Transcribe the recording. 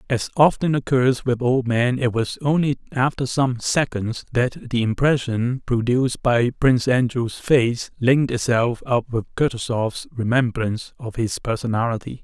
As often occurs with Old Man, it was only after some seconds that the impression produced by Prince Andrew's face linked itself up with Kutuzov's remembrance of his personality.